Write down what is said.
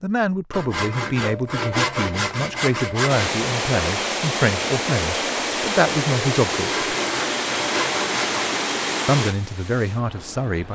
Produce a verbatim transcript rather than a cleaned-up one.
the man would probably have been able to give his feelings much greater variety and play in French or Flemish, but that was not his object. London into the very heart of Surrey by